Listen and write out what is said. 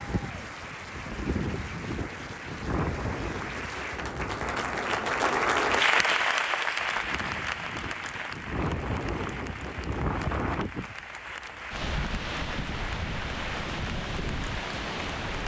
(no speech)